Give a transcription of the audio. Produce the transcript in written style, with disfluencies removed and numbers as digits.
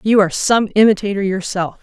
You are some imitator yourself.